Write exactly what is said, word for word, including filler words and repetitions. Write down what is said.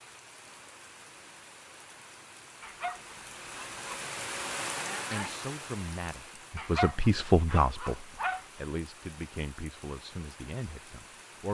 And so dramatic was a peaceful gospel. At least it became peaceful as soon as the end had come.